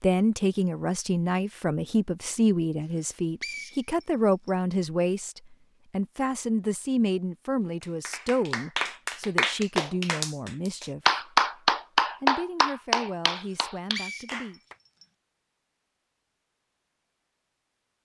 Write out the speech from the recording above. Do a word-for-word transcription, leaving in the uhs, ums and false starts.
Then, taking a rusty knife from a heap of seaweed at his feet, he cut the rope round his waist and fastened the sea maiden firmly to a stone so that she could do no more mischief. And bidding her farewell, he swam back to the beach.